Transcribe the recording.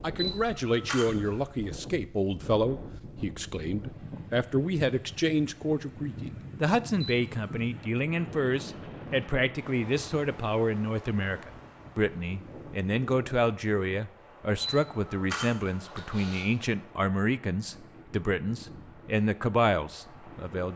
"I congratulate you on your lucky escape, old fellow," he exclaimed, after we had exchanged cordial greeting. The Hudson Bay Company, dealing in furs, had practically this sort of power in North America. Brittany, and then go to Algeria, are struck with the resemblance between the ancient Armoricans, the Britons, and the Kabyles of Algeria.